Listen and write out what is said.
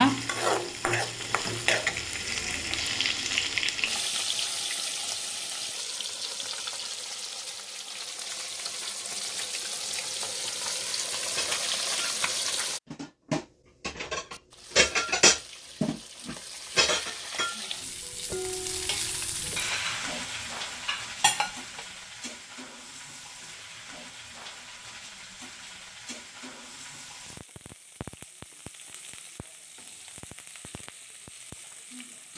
(no speech)